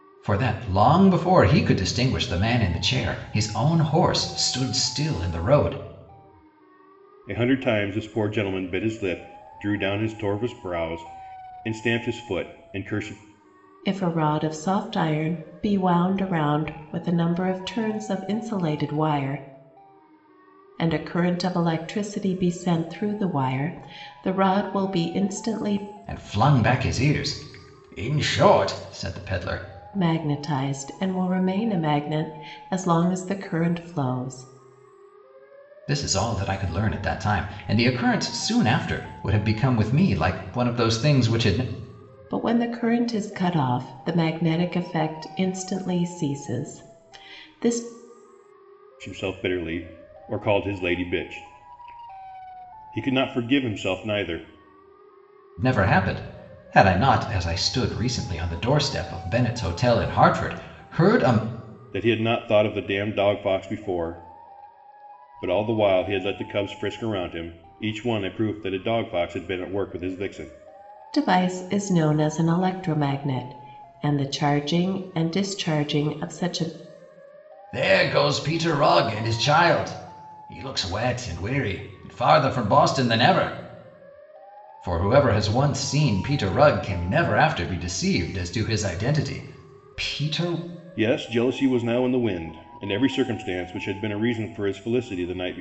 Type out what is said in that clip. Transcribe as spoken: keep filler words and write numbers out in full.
for that long before he could distinguish the man in the chair, his own horse stood still in the road. A hundred times this poor gentleman bit his lip, drew down his torvous brows, and stamped his foot, and cursed. If a rod of soft iron be wound around with a number of turns of insulated wire, and a current of electricity be sent through the wire, the rod will be instantly, and flung back his ears. In short, said the peddler, magnetized, and will remain a magnet as long as the current flows. This is all that I could learn at that time, and the occurrence soon after would have become with me like one of those things which had... But when the current is cut off, the magnetic effect instantly ceases. This... himself bitterly, or called his lady bitch. He could not forgive himself neither. Never happened, had I not, as I stood recently on the doorstep of Bennett's Hotel in Hartford, heard a... that he had not thought of the damned dog fox before, but all the while he had let the cubs frisk around him, each one a proof that a dog fox had been at work with his vixen. Device is known as an electromagnet, and the charging and discharging of such a... There goes Peter Rugg and his child. He looks wet and weary, and farther from Boston than ever. For whoever has once seen Peter Rugg can never after be deceived as to his identity. Peter... Yes, jealousy was now in the wind, and every circumstance which had been a reason for his felicity the night before